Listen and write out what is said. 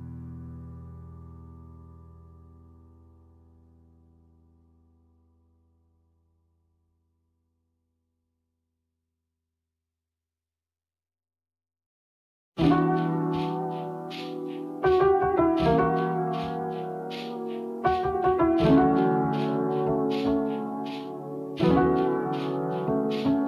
(no speech)